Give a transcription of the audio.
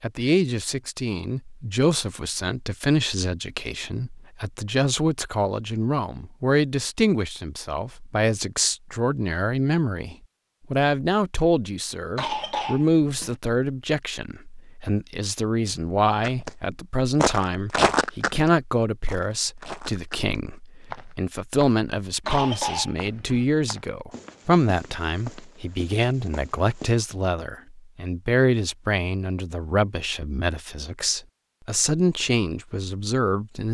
At the age of 16, Joseph was sent to finish his education at the Jesuits' College in Rome, where he distinguished himself by his extraordinary memory. What I have now told you, sir, removes the third objection, and is the reason why, at the present time, he cannot go to Paris to the king, in fulfillment of his promises made 2 years ago. From that time, he began to neglect his leather, and buried his brain under the rubbish of metaphysics. A sudden change was observed in